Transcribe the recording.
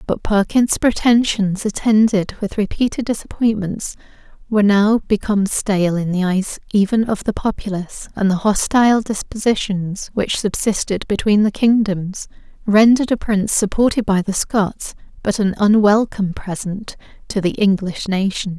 But Perkins' pretensions, attended with repeated disappointments, were now become stale in the eyes even of the populace, and the hostile dispositions which subsisted between the kingdoms rendered a prince supported by the Scots but an unwelcome present to the English nation.